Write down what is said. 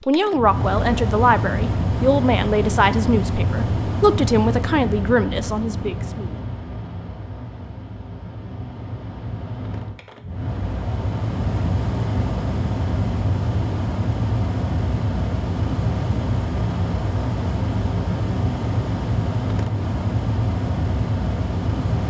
When young Rockwell entered the library, the old man laid aside his newspaper, looked at him with a kindly grimness on his big, smooth.